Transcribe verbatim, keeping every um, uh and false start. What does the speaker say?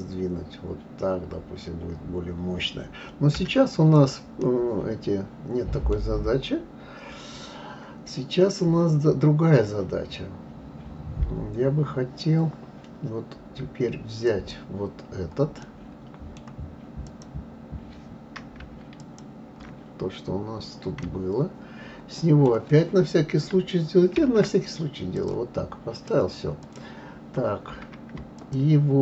сдвинуть вот так, допустим, будет более мощная. Но сейчас у нас эти нет такой задачи. Сейчас у нас другая задача. Я бы хотел вот теперь взять вот этот, то, что у нас тут было, с него опять на всякий случай сделать. Я на всякий случай делаю вот так, поставил все. Так, и его